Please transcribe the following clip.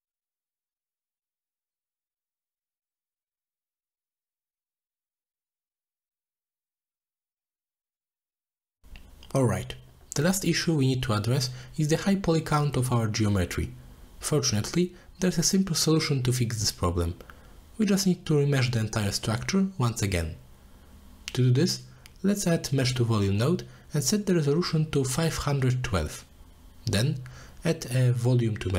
Alright, the last issue we need to address is the high poly count of our geometry. Fortunately, there's a simple solution to fix this problem. We just need to remesh the entire structure once again. To do this, let's add Mesh to Volume node and set the resolution to 512. Then, add a Volume to